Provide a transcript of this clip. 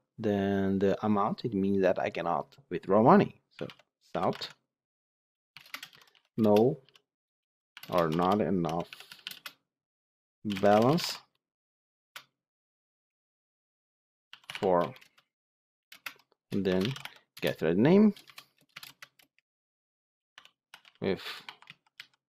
then the amount, it means that I cannot withdraw money. So south, no or not enough balance for, and then get thread name with